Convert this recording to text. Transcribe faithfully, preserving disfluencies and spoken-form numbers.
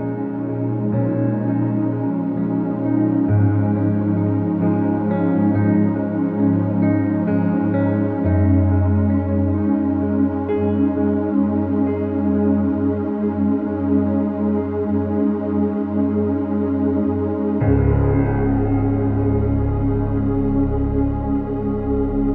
(no speech)